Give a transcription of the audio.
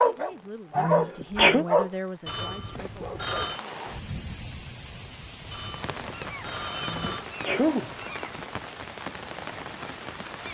It made little difference to him whether there was a dry stripe along the edge. True.